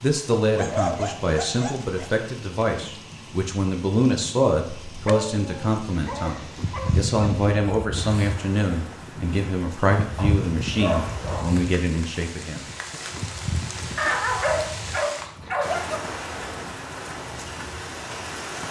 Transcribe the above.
This the lad accomplished by a simple but effective device, which when the balloonist saw it, caused him to compliment Tom. Guess I'll invite him over some afternoon and give him a private view of the machine when we get it in shape again.